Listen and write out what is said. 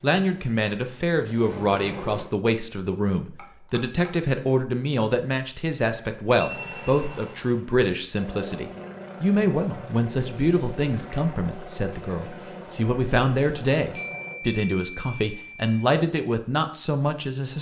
Lanyard commanded a fair view of Roddy across the waist of the room. The detective had ordered a meal that matched his aspect well, both of true British simplicity. "You may well, when such beautiful things come from it," said the girl. "See what we found there today." Dipped into his coffee and lighted it with not so much as a